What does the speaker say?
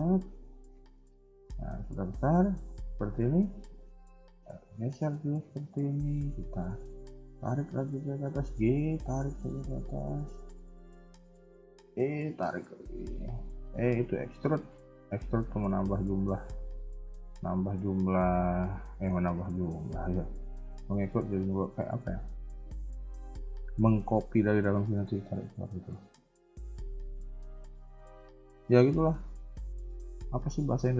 Nah, sudah besar seperti ini, geser dulu seperti ini, kita tarik lagi ke atas, G, tarik lagi ke atas, E, tarik lagi, itu extrude itu menambah jumlah ya, mengikut jadi kayak apa ya, mengcopy dari dalam sini nanti tarik keluar gitu ya, gitulah. Apa sih bahasa Indonesia?